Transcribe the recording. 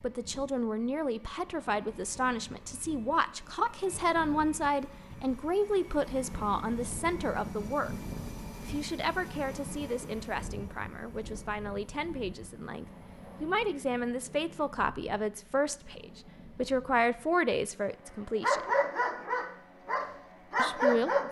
But the children were nearly petrified with astonishment to see Watch cock his head on one side and gravely put his paw on the center of the work. If you should ever care to see this interesting primer, which was finally 10 pages in length, you might examine this faithful copy of its first page, which required 4 days for its completion.